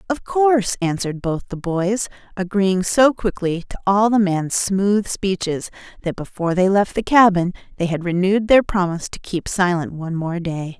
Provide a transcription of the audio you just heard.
"Of course," answered both the boys, agreeing so quickly to all the man's smooth speeches that before they left the cabin they had renewed their promise to keep silent one more day.